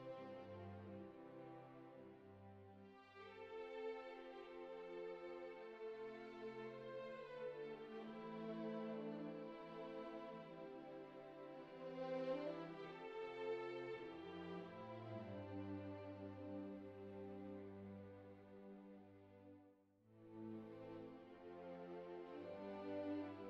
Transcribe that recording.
(no speech)